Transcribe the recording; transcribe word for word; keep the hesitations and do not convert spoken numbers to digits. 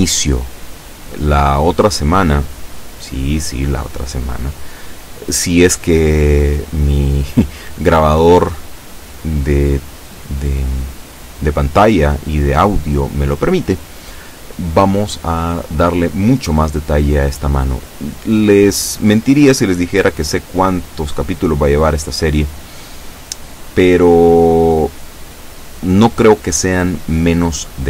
inicio. La otra semana, sí, sí, la otra semana, si es que mi grabador de, de, de pantalla y de audio me lo permite, vamos a darle mucho más detalle a esta mano. Les mentiría si les dijera que sé cuántos capítulos va a llevar esta serie, pero no creo que sean menos de